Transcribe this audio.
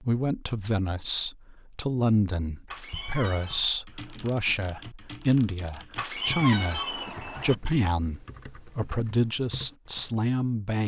We went to Venice, to London, Paris, Russia, India, China, Japan, a prodigious slam-bang